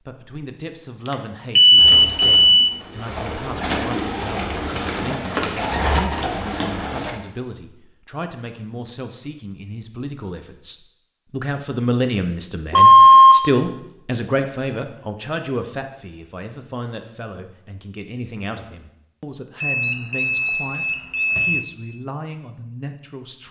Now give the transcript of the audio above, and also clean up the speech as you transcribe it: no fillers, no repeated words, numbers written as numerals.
But between the depths of love and hate is disdain, and I can pass for one who Hutton's ability tried to make him more self-seeking in his political efforts. Look out for the millennium, Mr. Man. Still, as a great favour, I'll charge you a fat fee if I ever find that fellow and can get anything out of him. Hammond remains quiet. He is relying on the natural strength